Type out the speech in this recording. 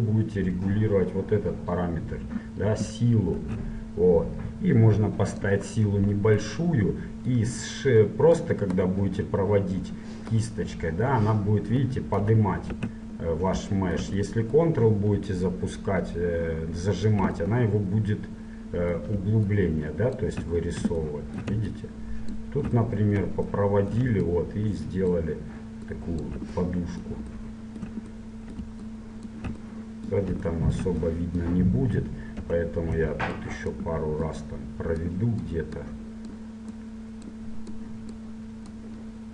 Будете регулировать вот этот параметр, да, силу. Вот. И можно поставить силу небольшую, и просто когда будете проводить кисточкой, да, она будет, видите, поднимать ваш меш. Если Ctrl будете запускать, зажимать, она его будет углубление, да, то есть вырисовывать. Видите? Тут, например, попроводили вот и сделали такую подушку. Сзади там особо видно не будет, поэтому я тут еще пару раз там проведу где-то.